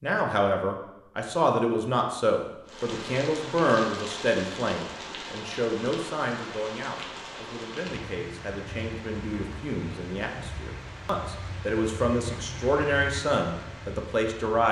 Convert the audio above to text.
Now, however, I saw that it was not so, for the candles burned with a steady flame, and showed no signs of going out, as would have been the case had the change been due to fumes in the atmosphere. That it was from this extraordinary sun that the place derived